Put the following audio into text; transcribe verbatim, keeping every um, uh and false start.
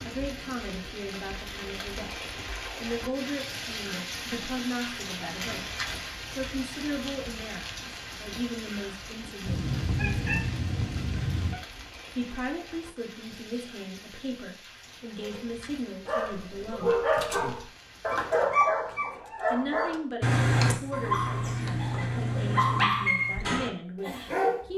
very common here in about the time of your death. In the vulgar extreme, the prognostic of that event, so considerable in their eyes, and even the most insignificant. He privately slipped into his hand a paper and gave him a signal to leave it alone. And nothing but a quarter of his time engaged him to make that demand, which he